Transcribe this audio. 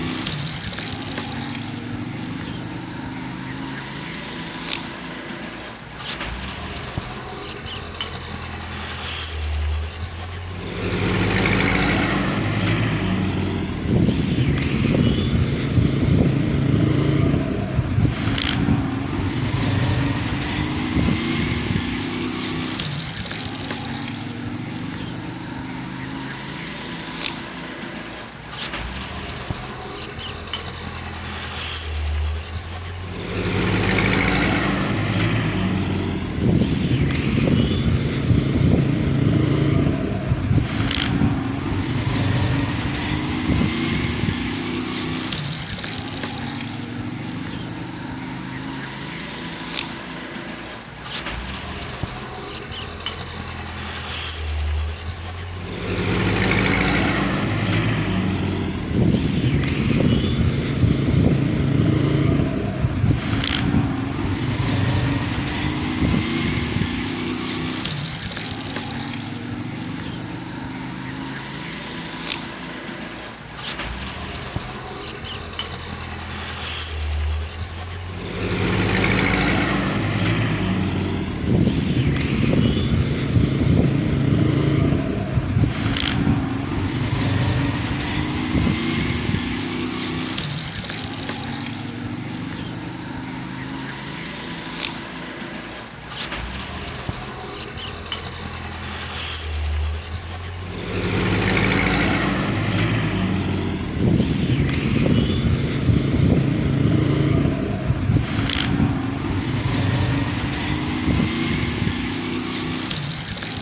(no speech)